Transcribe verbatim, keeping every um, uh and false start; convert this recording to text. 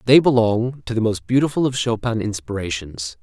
They belong to the most beautiful of Chopin inspirations.